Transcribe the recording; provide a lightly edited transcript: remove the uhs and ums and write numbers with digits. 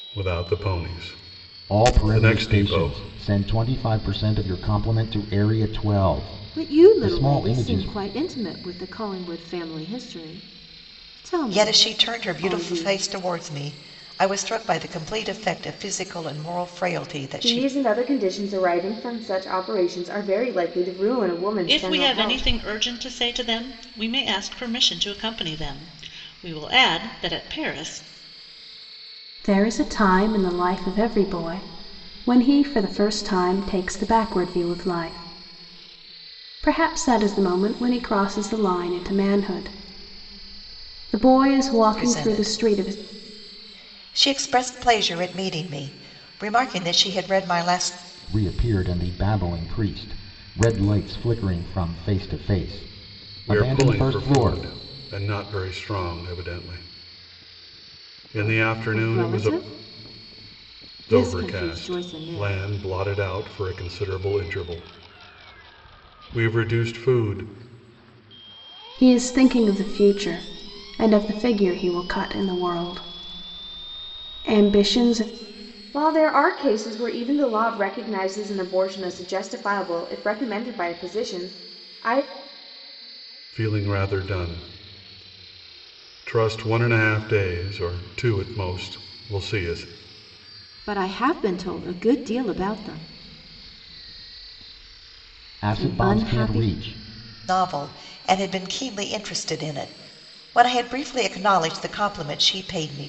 without the ponies. All Peregrine stations, send 25% of your complement to Area 12. But you, little lady, seem quite intimate with the Collingwood family history. Tell me. Yet as she turned her beautiful face towards me, I was struck by the complete effect of physical and moral frailty that These and other conditions arising from such operations are very likely to ruin a woman's general health. If we have anything urgent to say to them, we may ask permission to accompany them. We will add that at Paris, there is a time in the life of every boy when he for the first time takes the backward view of life. Perhaps that is the moment when he crosses the line into manhood. The boy is walking through the street of his... She expressed pleasure at meeting me, remarking that she had read my last... Reappeared and the babbling priest, red lights flickering from face to face. We are pulling for food, and not very strong, evidently. In the afternoon, it was overcast, land blotted out for a considerable interval. We've reduced food. He is thinking of the future, and of the figure he will cut in the world. Ambitions. While there are cases where even the law recognizes an abortion as justifiable if recommended by a physician, feeling rather done. Trust 1.5 days, or 2 at most, will see us. But I have been told a good deal about them. Acid bombs can't reach. Novel, and had been keenly interested in it. When I had briefly acknowledged the compliment she paid me